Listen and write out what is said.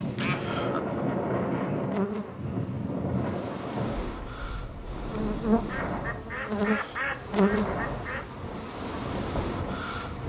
(no speech)